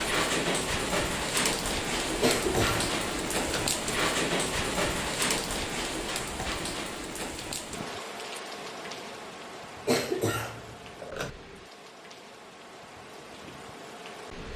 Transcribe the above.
(no speech)